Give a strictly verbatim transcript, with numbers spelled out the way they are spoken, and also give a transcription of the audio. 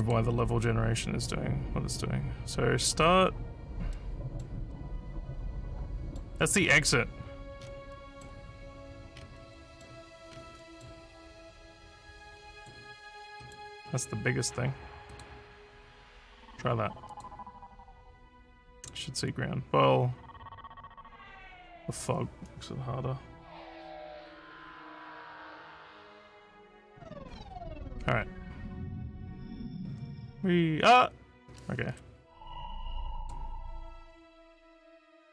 why the level generation is doing what it's doing. So start. That's the exit. That's the biggest thing. Try that. Should see ground. Well, the fog makes it harder. All right. We ah okay.